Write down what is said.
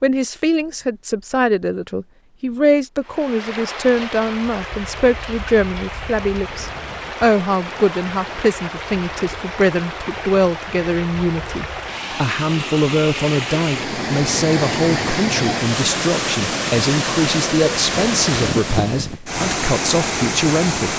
When his feelings had subsided a little, he raised the corners of his turned-down mouth and spoke to the German with flabby lips. "Oh, how good and how pleasant a thing it is for brethren to dwell together in unity." "A handful of earth on a dike may save a whole country from destruction, as increases the expenses of repairs and cuts off future rental.